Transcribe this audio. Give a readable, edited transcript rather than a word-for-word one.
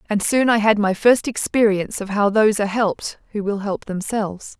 And soon I had my first experience of how those are helped who will help themselves.